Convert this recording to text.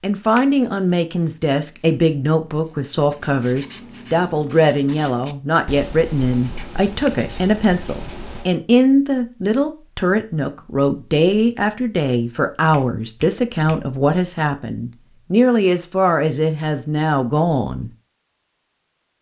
and finding on Macon's desk a big notebook with soft covers, dappled red and yellow, not yet written in, I took it and a pencil, and in the little turret nook wrote day after day for hours this account of what has happened, nearly as far as it has now gone.